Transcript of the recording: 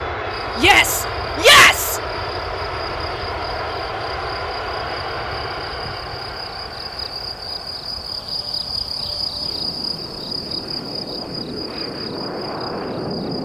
Yes! Yes!